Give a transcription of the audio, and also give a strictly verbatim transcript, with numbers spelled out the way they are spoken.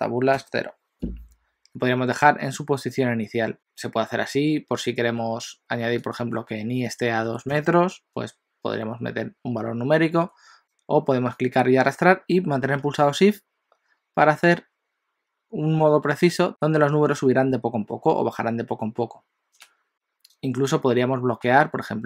tabulas cero. Podríamos dejar en su posición inicial. Se puede hacer así, por si queremos añadir, por ejemplo, que ni esté a dos metros, pues podríamos meter un valor numérico, o podemos clicar y arrastrar y mantener pulsado Shift para hacer un modo preciso donde los números subirán de poco en poco o bajarán de poco en poco. Incluso podríamos bloquear, por ejemplo,